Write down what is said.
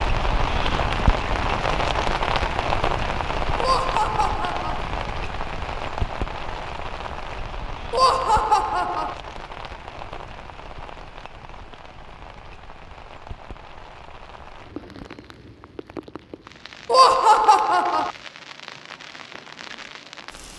(no speech)